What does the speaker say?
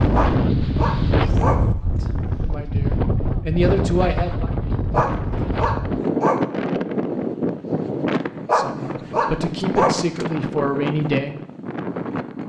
Right there. And the other two I had. But to keep it secretly for a rainy day.